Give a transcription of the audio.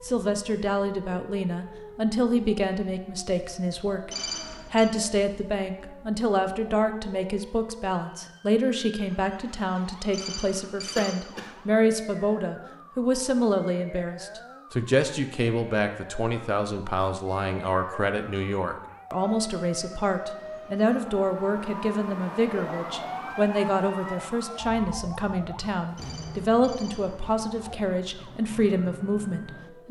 Sylvester dallied about Lena until he began to make mistakes in his work. Had to stay at the bank until after dark to make his books balance. Later she came back to town to take the place of her friend, Mary Svoboda, who was similarly embarrassed. Suggest you cable back the 20,000 pounds lying our credit New York. Almost a race apart, and out-of-door work had given them a vigor which, when they got over their first shyness on coming to town, developed into a positive carriage and freedom of movement.